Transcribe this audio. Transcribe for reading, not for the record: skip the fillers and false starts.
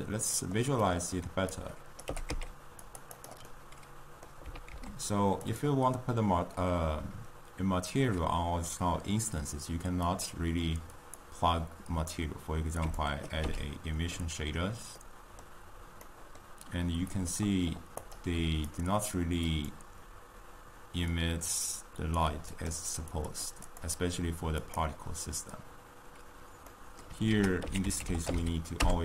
let's visualize it better. So if you want to put a material on all these cloud instances, you cannot really plug material. For example, I add a emission shaders, and you can see they do not really emit the light as supposed, especially for the particle system. Here in this case we need to always